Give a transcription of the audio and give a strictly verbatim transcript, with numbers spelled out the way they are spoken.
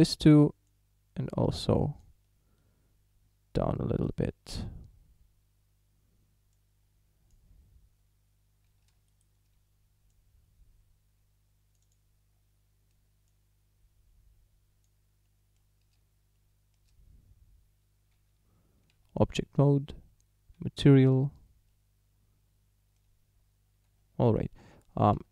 this two, and also down a little bit. Object mode, material. All right. Um,